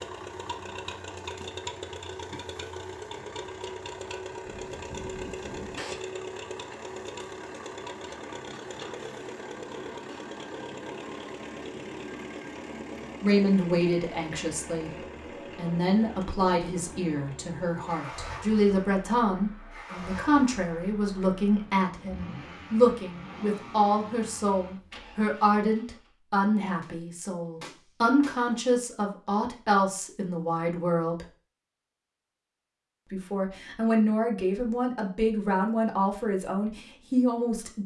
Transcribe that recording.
Raymond waited anxiously, and then applied his ear to her heart. Julie Le Breton, on the contrary, was looking at him, looking with all her soul, her ardent, unhappy soul, unconscious of aught else in the wide world. Before, and when Nora gave him one, a big round one all for his own, he almost